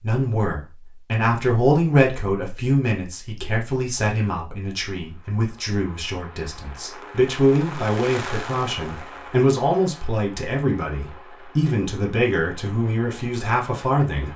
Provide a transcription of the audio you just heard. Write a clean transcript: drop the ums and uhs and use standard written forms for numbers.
None were; and after holding Redcoat a few minutes he carefully set him up in a tree and withdrew a short distance, habitually by way of precaution, and was almost polite to everybody, even to the beggar to whom he refused half a farthing.